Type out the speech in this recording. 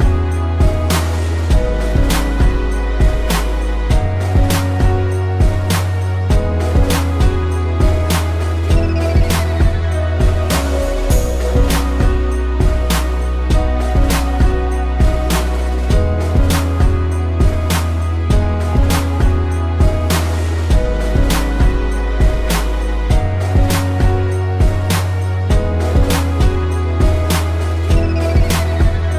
(no speech)